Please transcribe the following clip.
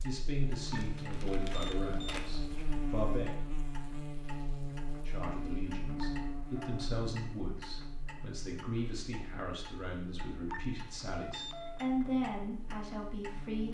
is being deceived and avoided by the Romans. Barbet, charge of the legions, hid themselves in woods, whence they grievously harassed the Romans with repeated sallies. And then I shall be free